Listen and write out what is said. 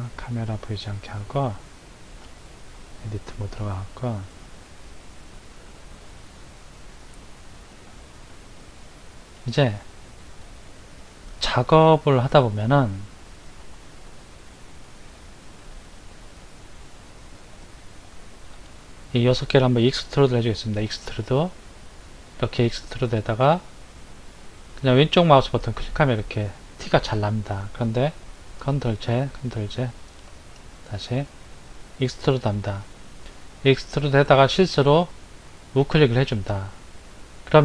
카메라 보이지 않게 하고 에디트 모드로 가고 이제 작업을 하다 보면은 이 6개를 한번 익스트루드 해주겠습니다. 익스트루드 이렇게 익스트루드에다가 그냥 왼쪽 마우스 버튼 클릭하면 이렇게 티가 잘 납니다. 그런데 컨트롤 Z 다시 익스트루드 합니다. 익스트루드 에다가 실수로 우클릭을 해줍니다.